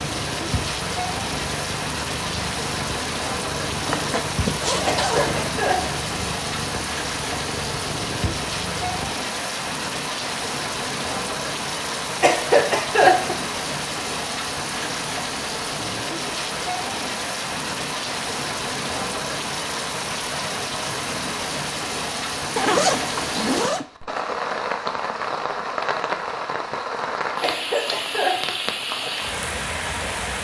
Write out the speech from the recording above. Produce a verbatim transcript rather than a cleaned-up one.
(no speech)